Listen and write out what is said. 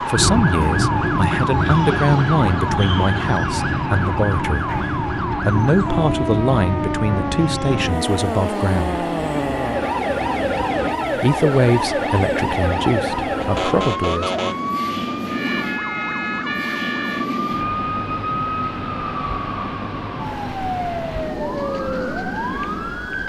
For some years, I had an underground line between my house and laboratory, and no part of the line between the two stations was above ground. Ether waves, electrically induced, are probably as